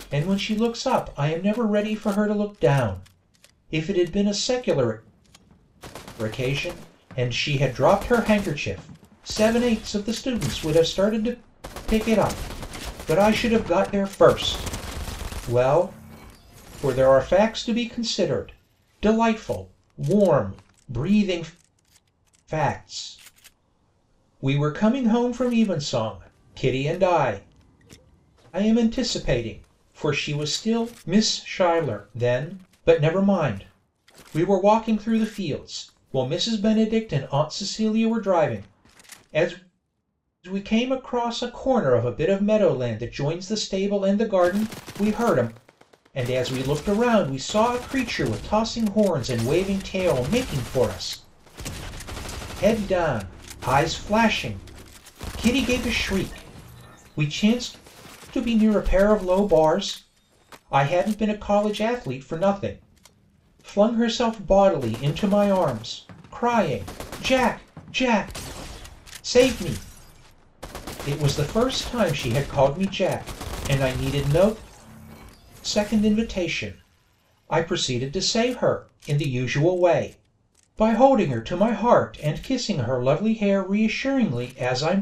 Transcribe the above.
and when she looks up I am never ready for her to look down. If it had been a secular occasion, and she had dropped her handkerchief, 7/8 of the students would have started to pick it up. But I should have got there first. Well, for there are facts to be considered. Delightful, warm, breathing facts. We were coming home from evensong, Kitty and I. I am anticipating, for she was still Miss Schuyler then, but never mind. We were walking through the fields, while Mrs. Benedict and Aunt Celia were driving. As we came across a corner of a bit of meadowland that joins the stable and the garden, we heard him, and as we looked around we saw a creature with tossing horns and waving tail making for us. Head down, eyes flashing. Kitty gave a shriek. We chanced to be near a pair of low bars. I hadn't been a college athlete for nothing. Flung herself bodily into my arms, crying, "Jack! Jack! Save me!" It was the first time she had called me Jack, and I needed no second invitation. I proceeded to save her, in the usual way, by holding her to my heart and kissing her lovely hair reassuringly as I